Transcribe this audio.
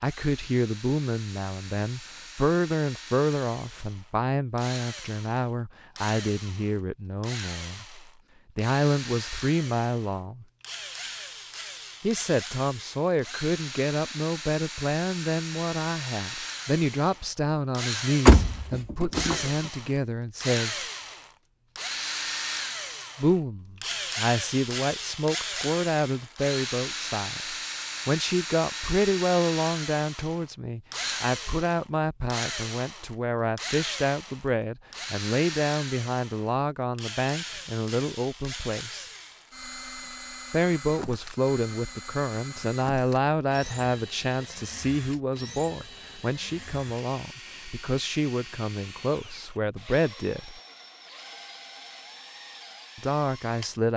I could hear the boomin' now and then, further and further off, and by, after an hour, I didn't hear it no more. The island was 3 mile long. He said Tom Sawyer couldn't get up no better plan than what I had. Then he drops down on his knees and puts his hand together and says, boom, I see the white smoke squirt out of the ferry boat's side. When she'd got pretty well along down towards me, I put out my pipe and went to where I fished out the bread and lay down behind a log on the bank in a little open place. The ferry boat was floating with the current, and I allowed I'd have a chance to see who was aboard when she come along, because she would come in close, where the bread did. Dark, I slid